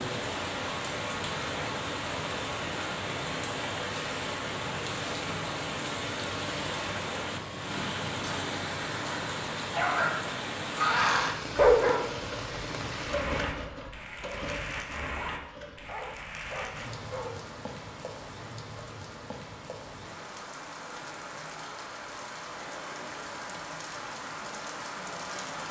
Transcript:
(no speech)